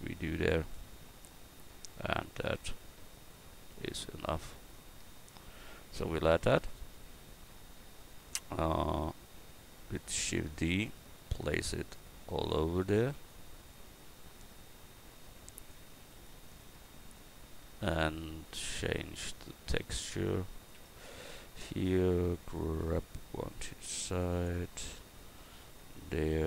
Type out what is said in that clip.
we do there, and that is enough. So we'll add that with Shift D, place it all over there, and change the texture here, grab one inside there.